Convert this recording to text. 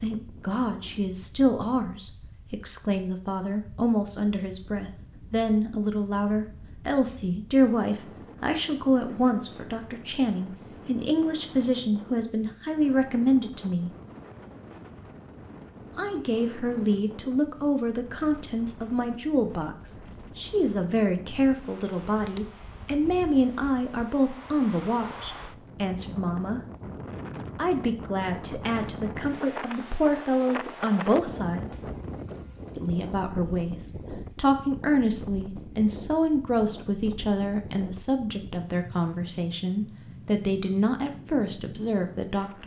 "Thank God she is still ours!" exclaimed the father, almost under his breath. Then, a little louder, "Elsie, dear wife, I shall go at once for Dr. Channing, an English physician who has been highly recommended to me." "I gave her leave to look over the contents of my jewel box. She is a very careful little body, and mammy and I are both on the watch," answered mamma. "I'd be glad to add to the comfort of the poor fellows on both sides," about her waist, talking earnestly, and so engrossed with each other and the subject of their conversation that they did not at first observe the doctor.